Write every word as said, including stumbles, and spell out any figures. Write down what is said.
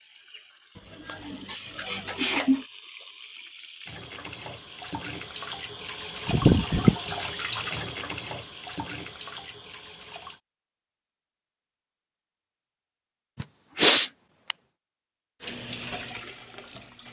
(no speech)